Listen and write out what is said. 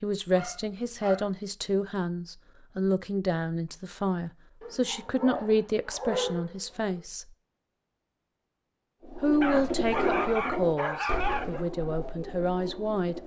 He was resting his head on his 2 hands and looking down into the fire, so she could not read the expression on his face. "Who will take up your cause?" The widow opened her eyes wide.